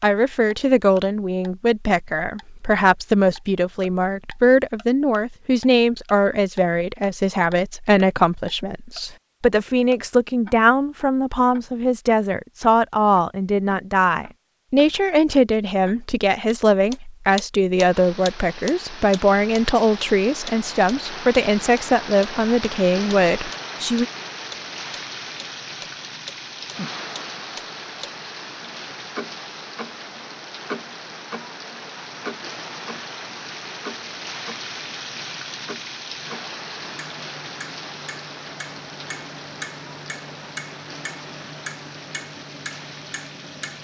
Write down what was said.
I refer to the golden-winged woodpecker, perhaps the most beautifully marked bird of the North, whose names are as varied as his habits and accomplishments. But the phoenix, looking down from the palms of his desert, saw it all and did not die. Nature intended him to get his living, as do the other woodpeckers, by boring into old trees and stumps for the insects that live on the decaying wood.